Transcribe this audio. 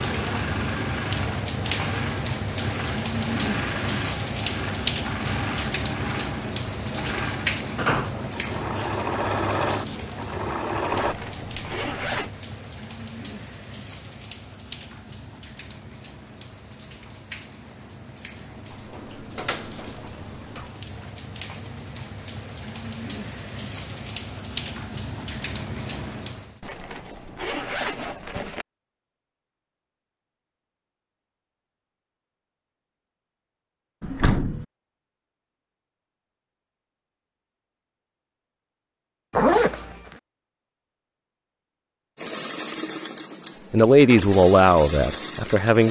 And the ladies will allow that, after having